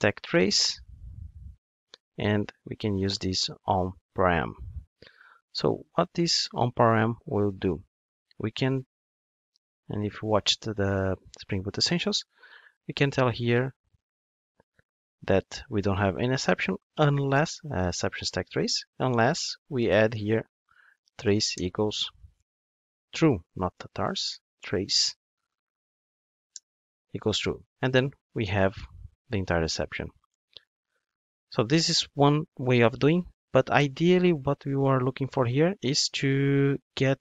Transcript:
tag trace, and we can use this on-param. So what this on-param will do, we can, and if you watched the Spring Boot Essentials, we can tell here that we don't have any exception unless exception tag trace, unless we add here trace equals true, not tars, trace equals true, and then we have the entire exception. So this is one way of doing, but ideally what we are looking for here is to get